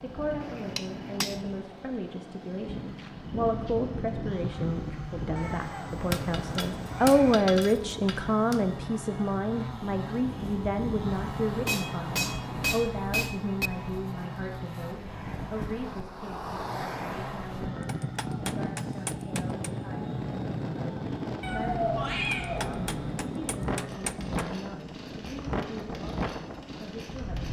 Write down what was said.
The cardiac rhythm and the most friendly gesticulation, while a cold perspiration trickled down the back. The poor counselor. Oh, were I rich in calm and peace of mind, my grief you then would not hear written upon. O thou to whom I do my heart devote, O read this case